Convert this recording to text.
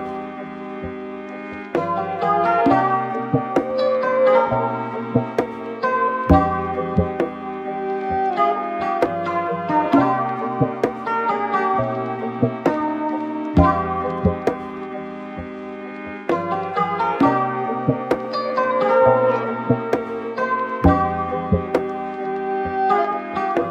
(no speech)